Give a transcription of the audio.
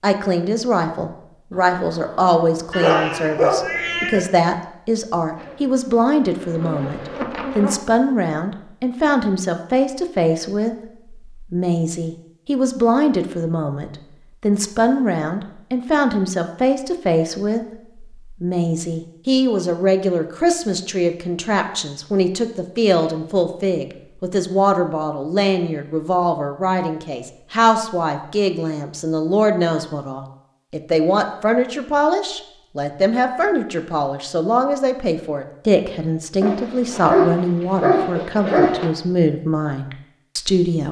I cleaned his rifle. Rifles are always clean in service, because that is art. He was blinded for the moment, then spun round and found himself face to face with Maisie. He was blinded for the moment, then spun round and found himself face to face with Maisie. He was a regular Christmas tree of contraptions when he took the field in full fig, with his water bottle, lanyard, revolver, writing case, housewife, gig lamps, and the Lord knows what all. If they want furniture polish, let them have furniture polish, so long as they pay for it. Dick had instinctively sought running water for a comfort to his mood of mind. Studio.